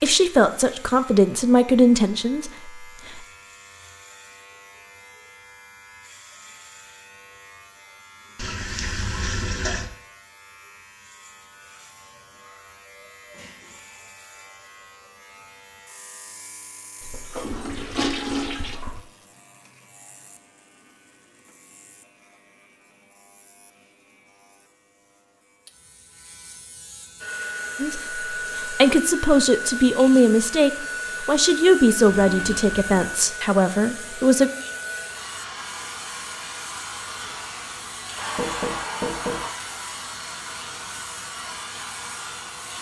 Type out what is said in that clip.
If she felt such confidence in my good intentions, and could suppose it to be only a mistake, why should you be so ready to take offense? However, it was a